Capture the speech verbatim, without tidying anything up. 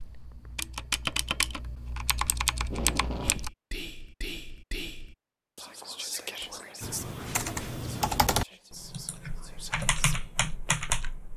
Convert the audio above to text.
D D D.